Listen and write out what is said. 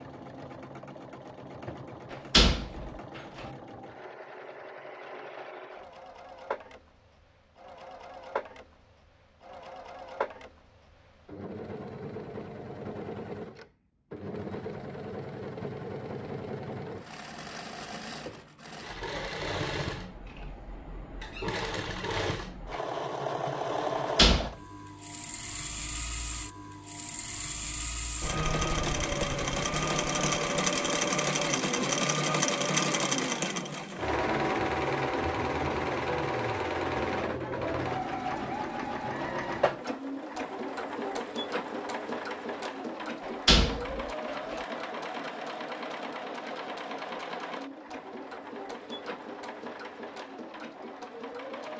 (no speech)